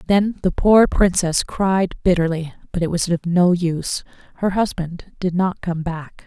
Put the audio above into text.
Then the poor princess cried bitterly, but it was of no use. Her husband did not come back.